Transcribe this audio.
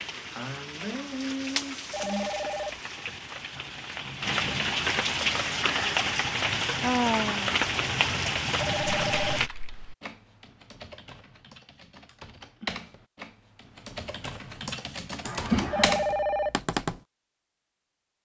(no speech)